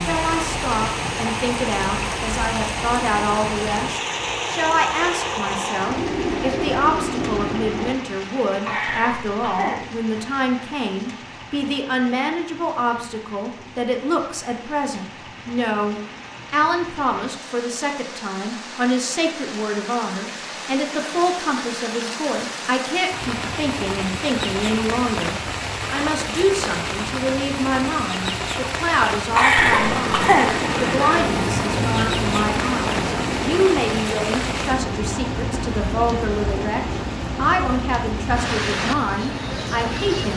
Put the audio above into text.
Shall I stop and think it out as I have thought out all the rest? Shall I ask myself if the obstacle of midwinter would, after all, when the time came, be the unmanageable obstacle that it looks at present? No. Alan promised for the second time, on his sacred word of honor, and at the full compass of his voice. I can't keep thinking and thinking any longer. I must do something to relieve my mind. The cloud is off my mind. The blindness is gone from my eyes. You may be willing to trust your secrets to the vulgar little wretch. I won't have him trusted with mine. I hate him